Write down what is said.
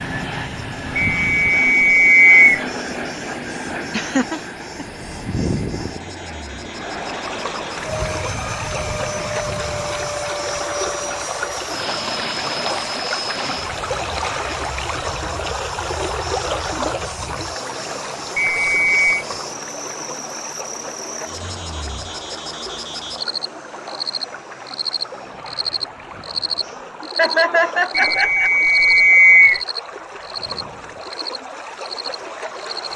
(no speech)